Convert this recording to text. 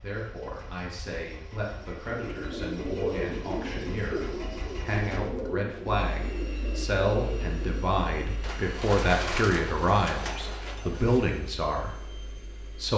Therefore, I say, let the creditors and bullion auctioneer hang out the red flag, sell and divide before that period arrives. The building czar. So